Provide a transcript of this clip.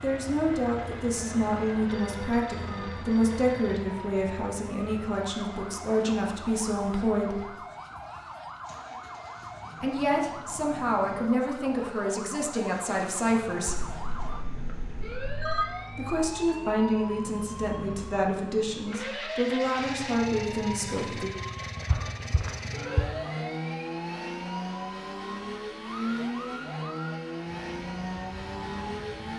There is no doubt that this is not only the most practical, the most decorative way of housing any collection of books large enough to be so employed. And yet, somehow, I could never think of her as existing outside of ciphers. The question of binding leads incidentally to that of editions, though the latter is hardly within the scope of the...